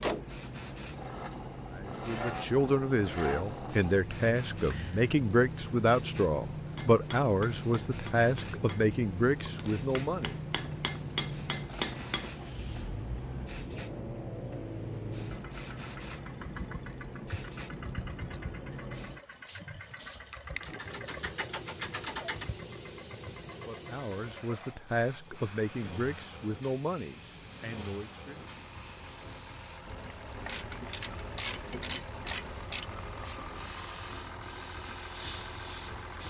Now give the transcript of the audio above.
The children of Israel in their task of making bricks without straw, but ours was the task of making bricks with no money. Ours was the task of making bricks with no money and no experience.